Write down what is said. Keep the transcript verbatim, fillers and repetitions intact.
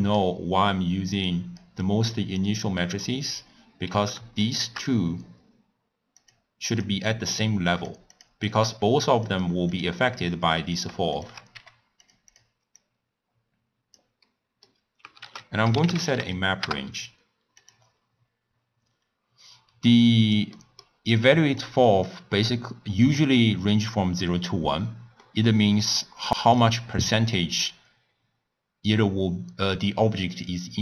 know why I'm using the mostly initial matrices, because these two should be at the same level, because both of them will be affected by this fourth. And I'm going to set a map range. The evaluate fourth basically usually range from zero to one. It means how much percentage it will uh, the object is in